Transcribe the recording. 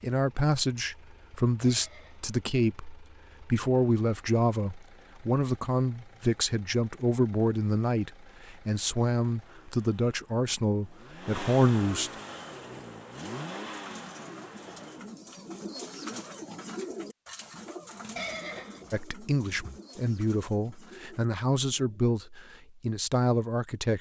In our passage from this to the Cape, before we left Java, one of the convicts had jumped overboard in the night, and swam to the Dutch arsenal at Hoornroost. English and beautiful, and the houses are built in a style of architecture